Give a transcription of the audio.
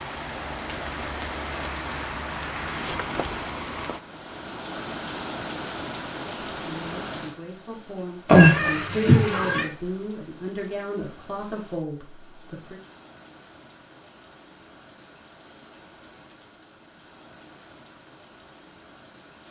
Graceful form, and pretty with a blue and undergown of cloth of gold.